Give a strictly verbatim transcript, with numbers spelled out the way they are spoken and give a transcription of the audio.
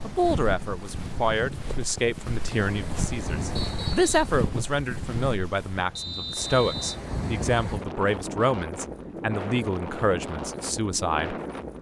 A bolder effort was required to escape from the tyranny of the Caesars. This effort was rendered familiar by the maxims of the Stoics, the example of the bravest Romans, and the legal encouragements of suicide.